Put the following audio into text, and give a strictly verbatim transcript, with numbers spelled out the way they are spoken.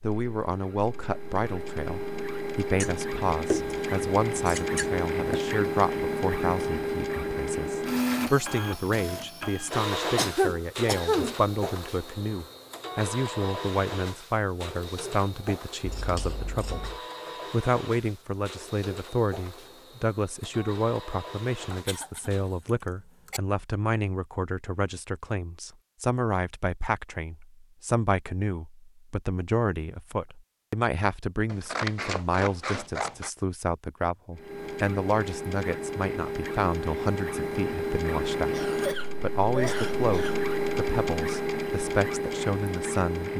Though we were on a well-cut bridle trail, he bade us pause, as one side of the trail had a sheer drop of four thousand feet in places. Bursting with rage, the astonished dignitary at Yale was bundled into a canoe. As usual, the white men's firewater was found to be the chief cause of the trouble. Without waiting for legislative authority, Douglas issued a royal proclamation against the sale of liquor and left a mining recorder to register claims. Some arrived by pack train, some by canoe, but the majority afoot. They might have to bring the stream from miles distance to sluice out the gravel, and the largest nuggets might not be found till hundreds of feet had been washed out. But always the float, the pebbles, the specks that shone in the sun